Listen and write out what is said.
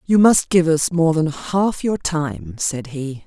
"You must give us more than half your time," said he.